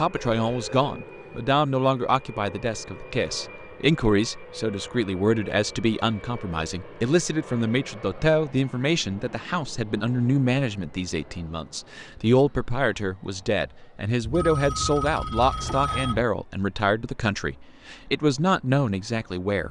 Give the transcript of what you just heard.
Papa Troyon was gone. Madame no longer occupied the desk of the caisse. Inquiries, so discreetly worded as to be uncompromising, elicited from the maitre d'hotel the information that the house had been under new management these 18 months. The old proprietor was dead, and his widow had sold out lock, stock, and barrel and retired to the country. It was not known exactly where,